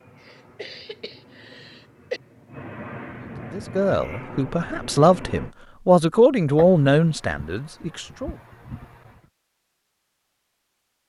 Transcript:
This girl, who perhaps loved him, was, according to all known standards, extraordinary.